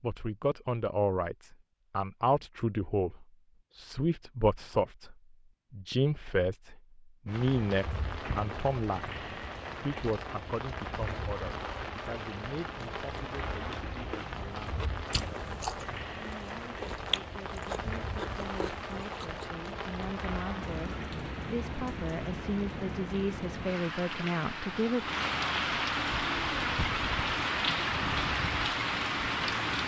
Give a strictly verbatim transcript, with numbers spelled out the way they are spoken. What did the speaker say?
but we got under all right and out through the hole. Swift but soft. Jim first, me next, and Tom last, which was according to Tom's orders, that they made it impossible for you to even land. It is proper, as soon as the disease has fairly broken out, to give it